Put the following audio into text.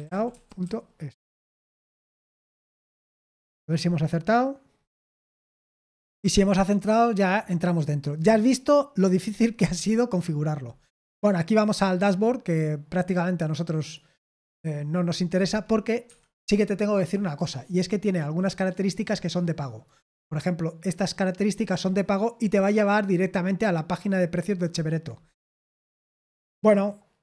layout.es. A ver si hemos acertado. Y si hemos acertado, ya entramos dentro. Ya has visto lo difícil que ha sido configurarlo. Bueno, aquí vamos al dashboard, que prácticamente a nosotros no nos interesa, porque sí que te tengo que decir una cosa, y es que tiene algunas características que son de pago. Por ejemplo, estas características son de pago y te va a llevar directamente a la página de precios de Chevereto. Bueno,